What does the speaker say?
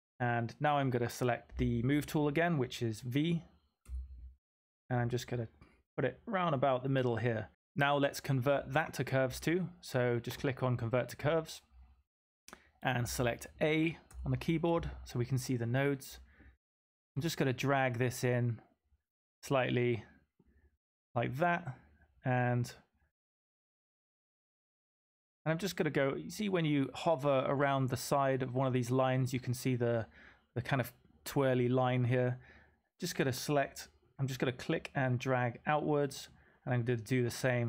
And now I'm going to select the move tool again, which is V. And I'm just going to put it round about the middle here. Now let's convert that to curves too. So just click on convert to curves and select A on the keyboard so we can see the nodes. I'm just going to drag this in slightly like that. And I'm just going to go, you see when you hover around the side of one of these lines, you can see the kind of twirly line here. Just going to select, I'm just going to click and drag outwards, and I'm going to do the same